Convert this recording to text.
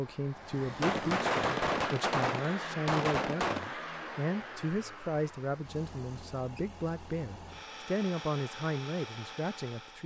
came to a big beach there, which had one shiny white background, and to his surprise the rabbit gentleman saw a big black bear standing up on his hind legs and scratching at the tree.